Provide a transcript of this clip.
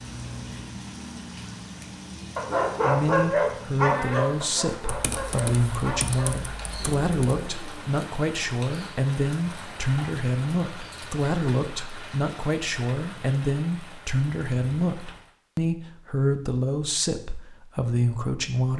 Minnie heard the low sip from the encroaching water. The latter looked, not quite sure, and then turned her head and looked. The latter looked, not quite sure, and then turned her head and looked. Minnie heard the low sip of the encroaching water.